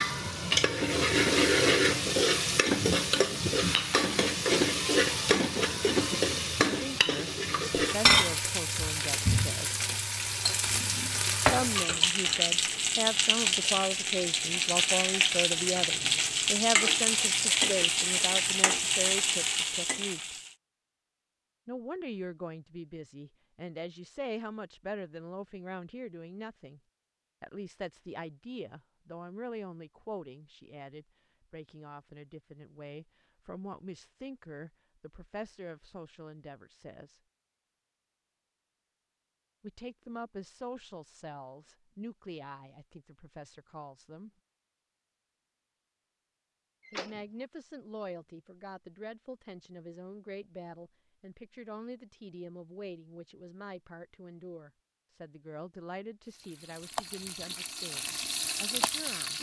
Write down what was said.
Some men, he said, have some of the qualifications while falling short of the others. They have the sense of situation without the necessary tips of technique. No wonder you're going to be busy, and as you say, how much better than loafing around here doing nothing. At least that's the idea, though I'm really only quoting, she added, breaking off in a diffident way, from what Miss Thinker, the professor of social endeavor, says. We take them up as social cells, nuclei, I think the professor calls them. His magnificent loyalty forgot the dreadful tension of his own great battle and pictured only the tedium of waiting which it was my part to endure, said the girl, delighted to see that I was beginning to understand. I was on.